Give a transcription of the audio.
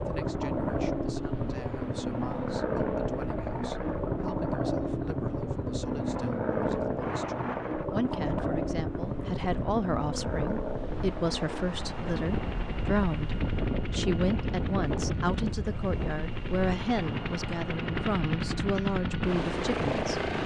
The next generation of the silent air house or Mars, the dwelling house, helping herself liberally from the solid stone walls of the monastery. One cat, for example, had all her offspring, it was her first litter, drowned. She went at once out into the courtyard where a hen was gathering crumbs to a large brood of chickens.